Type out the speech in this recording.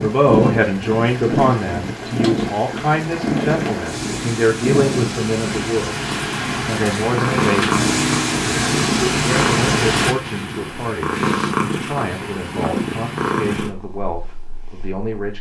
Rameau, had enjoined upon them to use all kindness and gentleness in their dealing with the men of the world, and their northern relations. Their fortune to a party whose triumph would involve confiscation of the wealth of the only rich